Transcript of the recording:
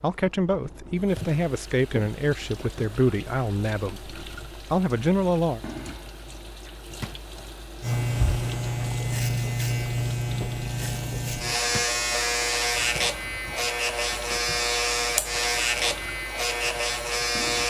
I'll catch them both. Even if they have escaped in an airship with their booty, I'll nab them. I'll have a general alarm.